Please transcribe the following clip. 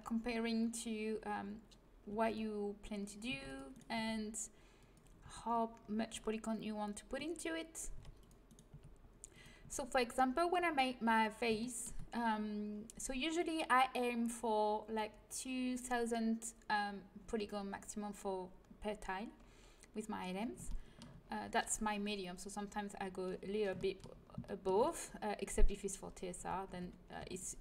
comparing to what you plan to do and how much polygon you want to put into it. So for example, when I make my vase, so usually I aim for like 2000 polygon maximum per tile with my items. That's my medium, so sometimes I go a little bit above, except if it's for TSR, then it's